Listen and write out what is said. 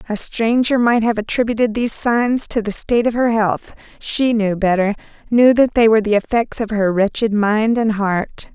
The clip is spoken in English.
A stranger might have attributed these signs to the state of her health. She knew better, knew that they were the effects of her wretched mind and heart.